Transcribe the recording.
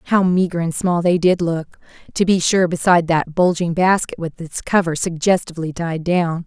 How meager and small they did look, to be sure, beside that bulging basket with its cover suggestively tied down.